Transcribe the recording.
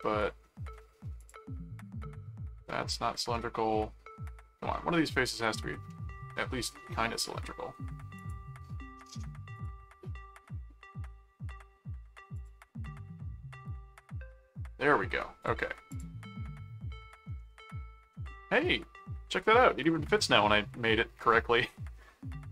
but that's not cylindrical. Come on, one of these faces has to be at least kind of cylindrical. There we go. Okay. Hey, check that out. It even fits now when I made it correctly.